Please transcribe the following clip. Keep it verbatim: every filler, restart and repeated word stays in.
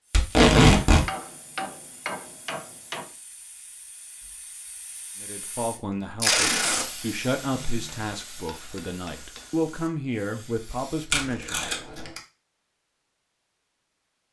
Falkland the helper, to shut up his task book for the night. We'll come here with Papa's permission.